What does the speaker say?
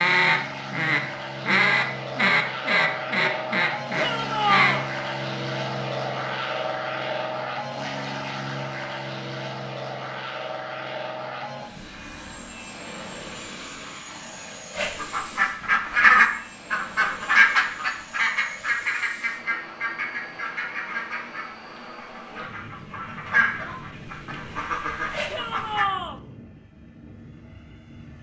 (no speech)